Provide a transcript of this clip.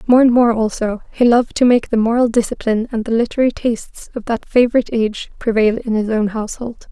More and more also, he loved to make the moral discipline and the literary tastes of that favourite age prevail in his own household.